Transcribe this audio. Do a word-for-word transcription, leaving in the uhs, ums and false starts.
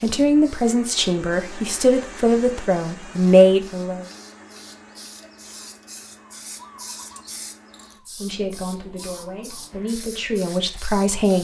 Entering the presence chamber, he stood at the foot of the throne and made her way. When she had gone through the doorway, beneath the tree on which the prize hung,